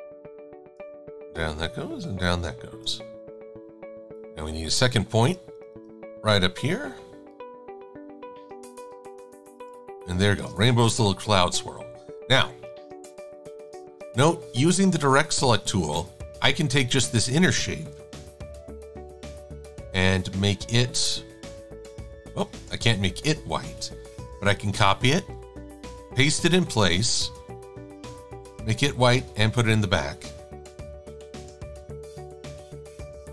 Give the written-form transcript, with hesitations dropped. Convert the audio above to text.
Down that goes, and down that goes. And we need a second point right up here. And there you go, Rainbow's little cloud swirl. Now, note, using the direct select tool, I can take just this inner shape and make it, oh, I can't make it white, but I can copy it, paste it in place, make it white, and put it in the back.